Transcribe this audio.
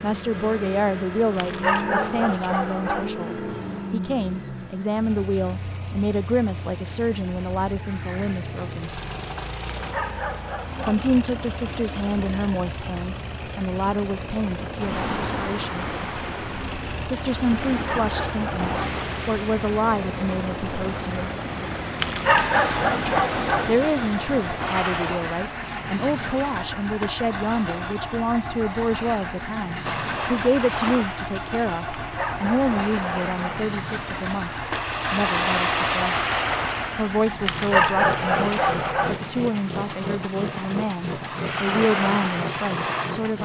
Master Bourgaillard, the wheelwright, was standing on his own threshold. He came, examined the wheel, and made a grimace like a surgeon when the latter thinks a limb is broken. Fantine took the sister's hand in her moist hands, and the latter was pained to feel that perspiration. Sister Simplice flushed faintly, for it was a lie that the maid had proposed to her. "There is, in truth," added the wheelwright, "an old calash under the shed yonder which belongs to a bourgeois of the town, who gave it to me to take care of, and who only uses it on the 36th of the month, never, that is to say." Her voice was so abrupt and hoarse that the two women thought they heard the voice of a man. They wheeled round in affright, a sort of